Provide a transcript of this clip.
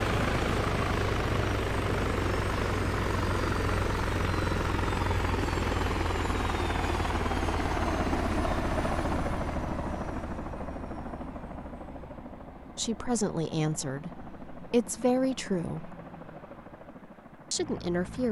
She presently answered, "It's very true. I shouldn't interfere